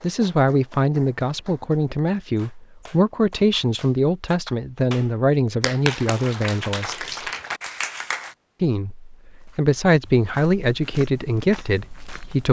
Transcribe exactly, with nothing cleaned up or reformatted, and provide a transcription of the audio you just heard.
This is why we find in the Gospel according to Matthew more quotations from the Old Testament than in the writings of any of the other evangelists. And besides being highly educated and gifted, he took